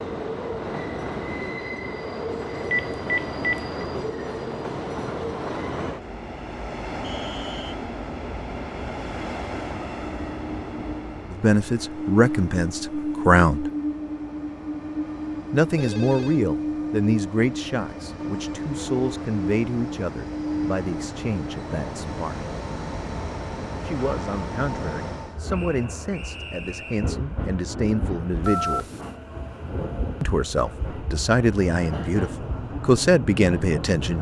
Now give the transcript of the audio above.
Benefits recompensed, crowned. Nothing is more real than these great shocks which two souls convey to each other by the exchange of that spark. She was, on the contrary, somewhat incensed at this handsome and disdainful individual. To herself, decidedly I am beautiful. Cosette began to pay attention